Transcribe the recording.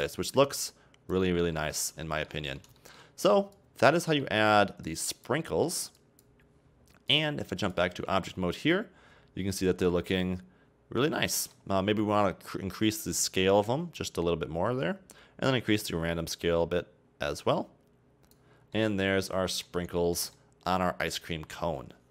this, which looks really, really nice in my opinion. So that is how you add these sprinkles. And if I jump back to object mode here, you can see that they're looking really nice. Maybe we want to increase the scale of them just a little bit more there, and then increase the random scale a bit as well. And there's our sprinkles on our ice cream cone.